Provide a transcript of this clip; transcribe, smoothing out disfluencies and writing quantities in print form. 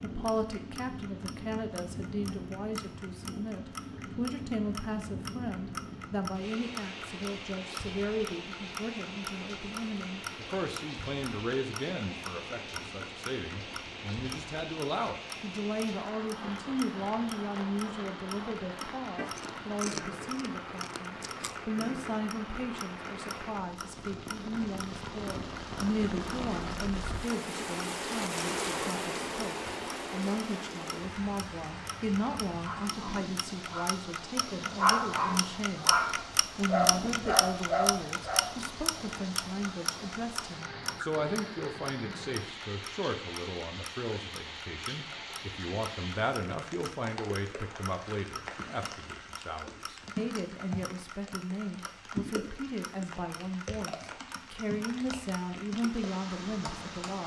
The politic captain of the Canadas had deemed it wiser to submit, to entertain a passive friend, than by any acts of ill-judged severity to convert him into an open enemy. Of course, he claimed to raise again for effect of such a saving, and we just had to allow it. The delay had already continued long beyond the usual deliberative pause that always preceded the captain, but no sign of impatience or surprise escaped even the youngest boy, and many of the Hurons understood the strange tongue in which the captain spoke, a language model with Magua. He had not long occupied his seat wisely taken a little in shame, when another of the older warriors, who spoke the French language, addressed him. So I think you'll find it safe to short a little on the frills of education. If you want them bad enough, you'll find a way to pick them up later, after different salaries. Hated and yet respected name was repeated as by one voice, carrying the sound even beyond the limits of the law.